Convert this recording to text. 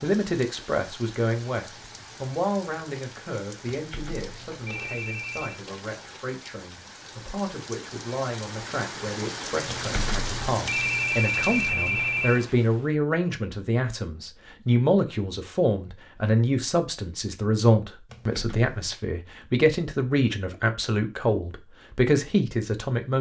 The limited express was going west, and while rounding a curve, the engineer suddenly came in sight of a wrecked freight train, a part of which was lying on the track where the express train had to pass. In a compound, there has been a rearrangement of the atoms, new molecules are formed, and a new substance is the result. Of the atmosphere, we get into the region of absolute cold, because heat is atomic motion.